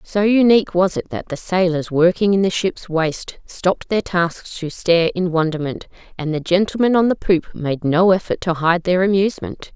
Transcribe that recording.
So unique was it that the sailors working in the ship's waist stopped their tasks to stare in wonderment, and the gentlemen on the poop made no effort to hide their amusement.